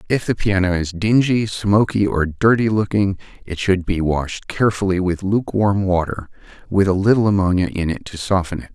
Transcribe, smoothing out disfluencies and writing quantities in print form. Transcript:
If the piano is dingy, smoky, or dirty looking, it should be washed carefully with lukewarm water, with a little ammonia in it to soften it.